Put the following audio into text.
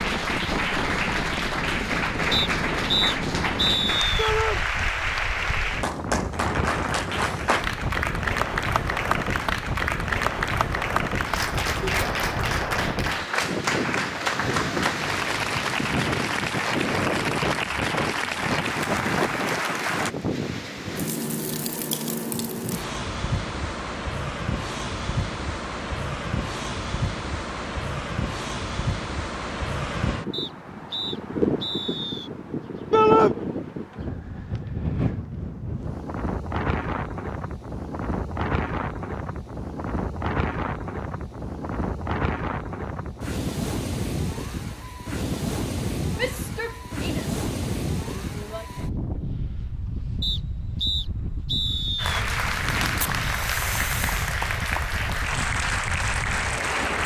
(no speech)